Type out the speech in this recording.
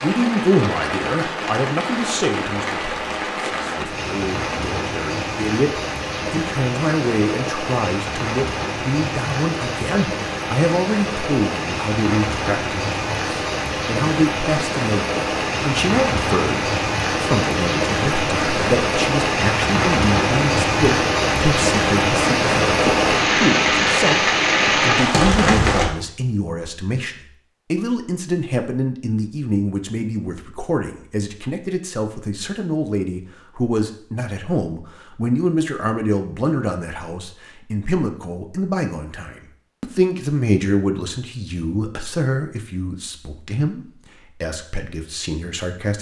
You didn't go, my dear. I have nothing to say to Mr. Oh, idiot. He turns my way and tries to look me down again. I have already told you how they retract me, and how they estimate me. And she had inferred from the narrative that she was actually believing I was good to separate the secret of the degree of kindness in your estimation. A little incident happened in the evening which may be worth recording, as it connected itself with a certain old lady who was not at home when you and Mr. Armadale blundered on that house in Pimlico in the bygone time. "You think the Major would listen to you, sir, if you spoke to him?" asked Pedgift Senior sarcastically.